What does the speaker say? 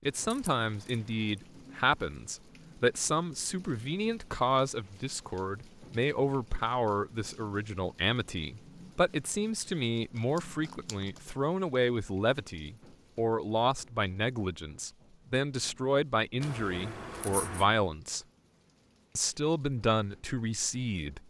It sometimes, indeed, happens that some supervenient cause of discord may overpower this original amity, but it seems to me more frequently thrown away with levity, or lost by negligence, than destroyed by injury or violence. It's still been done to recede